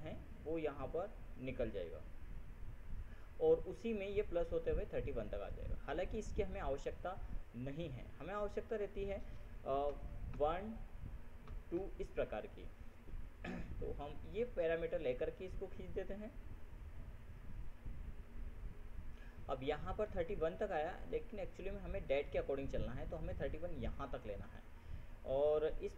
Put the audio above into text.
है वो यहाँ पर निकल जाएगा और उसी में ये प्लस होते हुए 31 तक आ जाएगा। हालांकि इसकी हमें आवश्यकता नहीं है, हमें आवश्यकता रहती है 1, 2 इस प्रकार की। तो हम ये पैरामीटर लेकर के इसको खींच देते हैं। अब यहाँ पर 31 तक आया, लेकिन एक्चुअली में हमें डेट के अकॉर्डिंग चलना है, तो हमें 31 यहाँ तक लेना है और इस